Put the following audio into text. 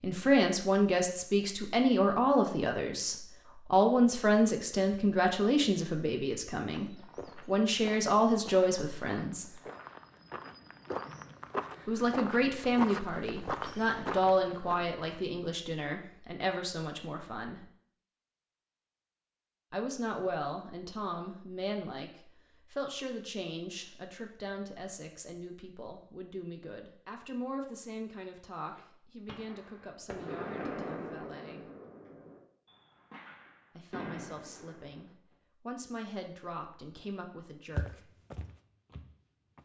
In France one guest speaks to any or all of the others. All one's friends extend congratulations if a baby is coming. One shares all his joys with friends. It was like a great family party, not dull and quiet like the English dinner, and ever so much more fun. I was not well, and Tom, manlike, felt sure the change, a trip down to Essex and new people, would do me good. After more of the same kind of talk, he began to cook up some yarn to tell the valet. I felt myself slipping. Once my head dropped and came up with a jerk.